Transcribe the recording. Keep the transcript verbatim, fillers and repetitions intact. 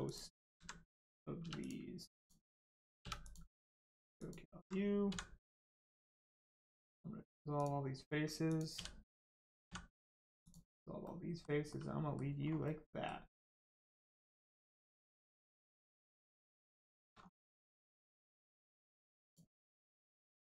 most of these. Okay, view. I'm going to dissolve all these faces. Dissolve all these faces. I'm going to leave you like that.